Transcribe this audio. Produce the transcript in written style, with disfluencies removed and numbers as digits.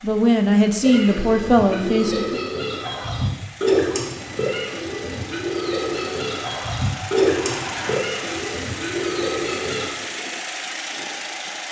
But when I had seen the poor fellow face